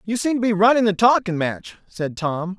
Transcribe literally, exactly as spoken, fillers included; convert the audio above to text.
"You seem to be running the talking match," said Tom.